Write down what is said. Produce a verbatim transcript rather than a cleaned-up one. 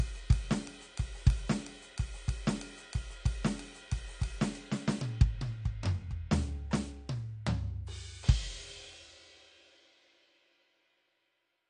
(no speech)